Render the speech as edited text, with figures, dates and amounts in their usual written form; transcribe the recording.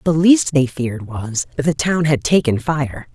The least they feared was that the town had taken fire.